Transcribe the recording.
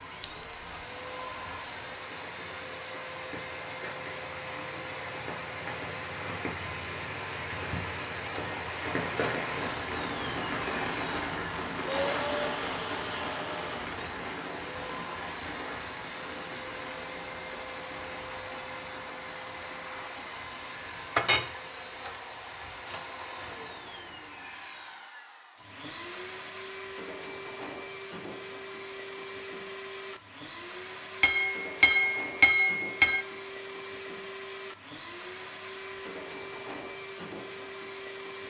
(no speech)